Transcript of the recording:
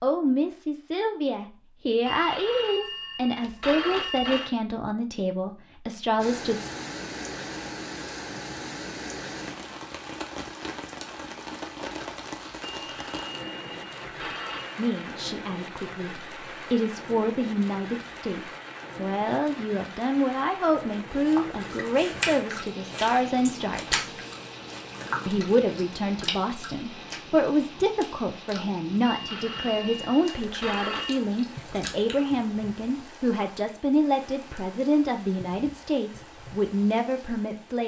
Oh, Missy Sylvia, here I is!" And as Sylvia set her candle on the table, Estralla stood me," she added quickly. "It is for the United States." "Well, you have done what I hope may prove a great service to the Stars and Stripes." He would have returned to Boston, for it was difficult for him not to declare his own patriotic feeling that Abraham Lincoln, who had just been elected President of the United States, would never permit slavery.